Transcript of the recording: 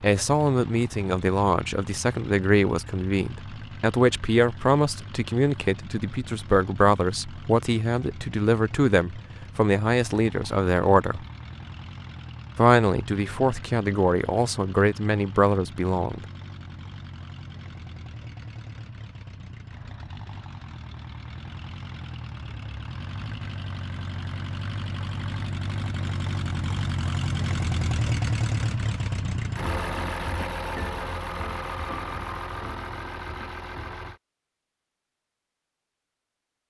A solemn meeting of the Lodge of the Second Degree was convened, at which Pierre promised to communicate to the Petersburg Brothers what he had to deliver to them from the highest leaders of their order. Finally, to the fourth category also a great many brothers belonged.